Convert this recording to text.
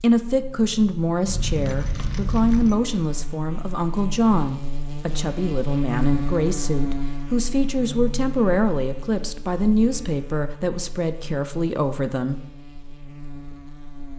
In a thick-cushioned Morris chair reclined the motionless form of Uncle John, a chubby little man in a gray suit, whose features were temporarily eclipsed by the newspaper that was spread carefully over them.